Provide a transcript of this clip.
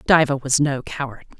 Diva was no coward.